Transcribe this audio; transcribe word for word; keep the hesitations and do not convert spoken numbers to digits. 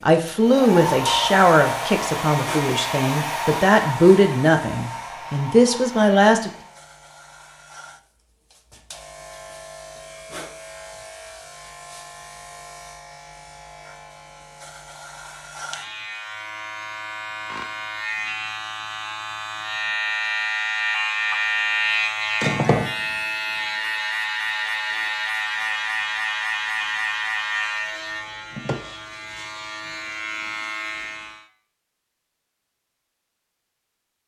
I flew with a shower of kicks upon the foolish thing, but that booted nothing. And this was my last...